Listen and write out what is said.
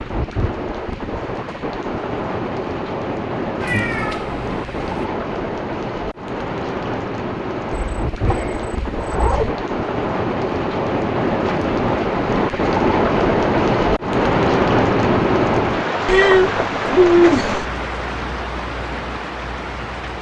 (no speech)